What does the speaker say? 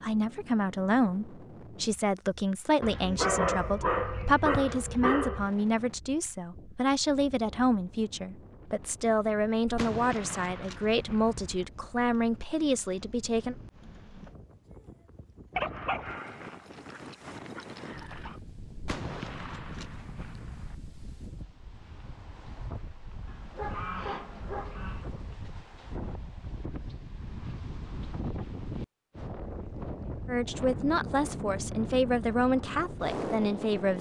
I never come out alone, she said, looking slightly anxious and troubled. Papa laid his commands upon me never to do so, but I shall leave it at home in future. But still there remained on the water side a great multitude clamoring piteously to be taken. Urged with not less force in favor of the Roman Catholic than in favor of